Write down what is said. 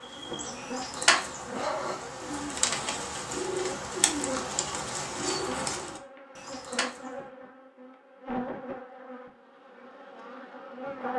(no speech)